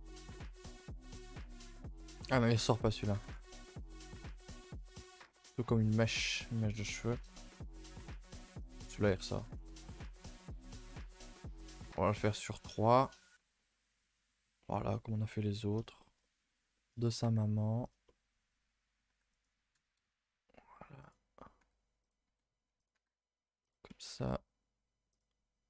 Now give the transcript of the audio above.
Ah non, il sort pas celui-là. Tout comme une mèche de cheveux. Celui-là il ressort. On va le faire sur 3. Voilà, comme on a fait les autres. De sa maman. Voilà. Comme ça.